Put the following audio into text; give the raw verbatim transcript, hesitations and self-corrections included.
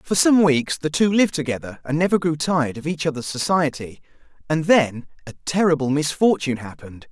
For some weeks, the two lived together and never grew tired of each other's society. And then, a terrible misfortune happened.